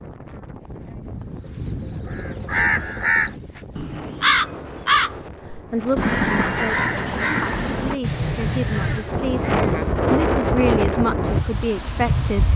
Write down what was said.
and looked at him straightway, but at least they did not displease him, and this was really as much as could be expected.